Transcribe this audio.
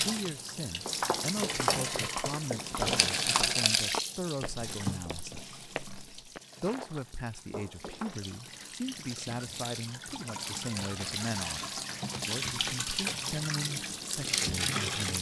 2 years since, MIT hosted a prominent specialist to perform a thorough psychoanalysis. Those who have passed the age of puberty seem to be satisfied in pretty much the same way that the men are, with complete feminine sexual intimidation.